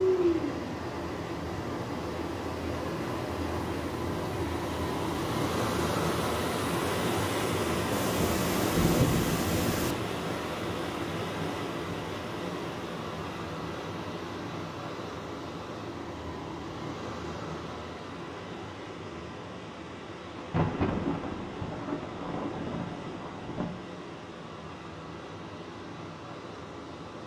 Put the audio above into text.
(no speech)